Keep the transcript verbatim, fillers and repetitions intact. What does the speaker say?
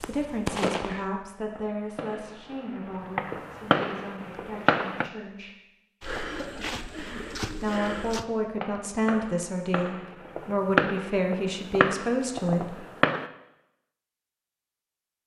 The difference is perhaps that there is less shame about it, since it is only a production of church. Now our poor boy could not stand this ordeal, nor would it be fair he should be exposed to it.